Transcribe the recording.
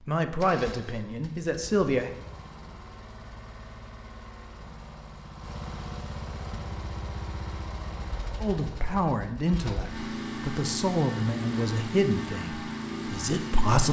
My private opinion is that Sylvia... full of power and intellect, but the soul of the man was a hidden thing. Is it possible?